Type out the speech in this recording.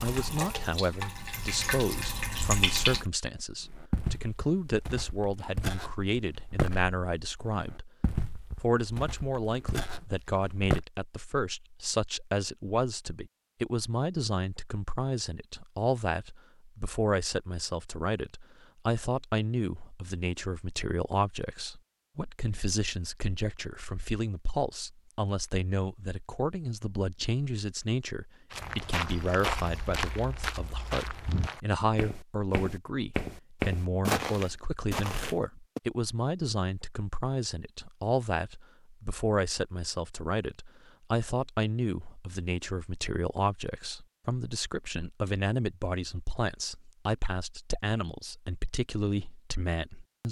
I was not, however, disposed, from these circumstances, to conclude that this world had been created in the manner I described, for it is much more likely that God made it at the first such as it was to be. It was my design to comprise in it all that, before I set myself to write it, I thought I knew of the nature of material objects. What can physicians conjecture from feeling the pulse, unless they know that according as the blood changes its nature, it can be rarefied by the warmth of the heart, in a higher or lower degree, and more or less quickly than before? It was my design to comprise in it all that, before I set myself to write it, I thought I knew of the nature of material objects. From the description of inanimate bodies and plants, I passed to animals, and particularly to man. As